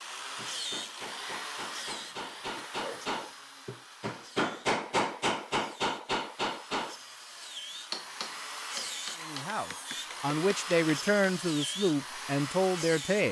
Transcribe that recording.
House, on which they returned to the sloop and told their tale.